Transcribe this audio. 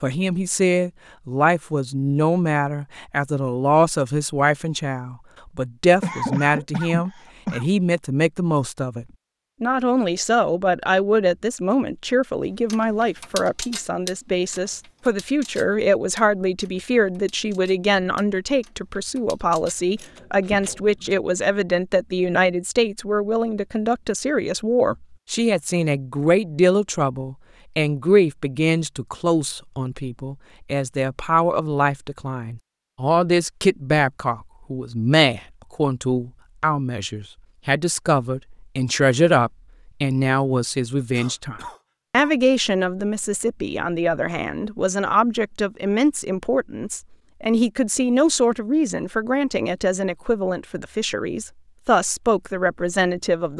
For him, he said, life was no matter after the loss of his wife and child, but death was matter to him, and he meant to make the most of it. Not only so, but I would at this moment cheerfully give my life for a peace on this basis. For the future, it was hardly to be feared that she would again undertake to pursue a policy against which it was evident that the United States were willing to conduct a serious war. She had seen a great deal of trouble, and grief begins to close on people as their power of life declined. All this Kit Babcock, who was mad, according to our measures, had discovered and treasured up, and now was his revenge time. Navigation of the Mississippi, on the other hand, was an object of immense importance, and he could see no sort of reason for granting it as an equivalent for the fisheries. Thus spoke the representative of